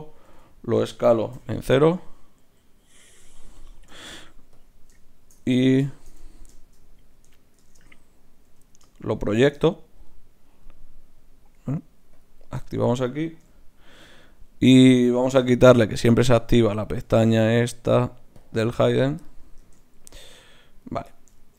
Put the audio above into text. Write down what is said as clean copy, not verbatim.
lo escalo en 0 y lo proyecto. Activamos aquí y vamos a quitarle que siempre se activa la pestaña esta del Hidden. Vale,